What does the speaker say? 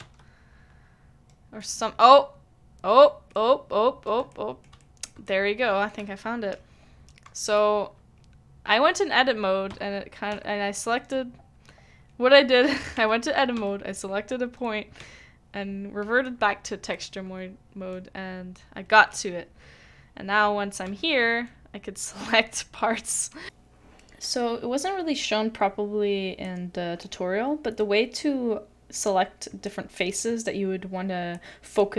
Or some... Oh! There you go. I think I found it. So, I went in edit mode, and I selected... What I did, I went to edit mode, I selected a point, and reverted back to texture mode, and I got to it. And now once I'm here, I could select parts. So it wasn't really shown properly in the tutorial, but the way to select different faces that you would want to focus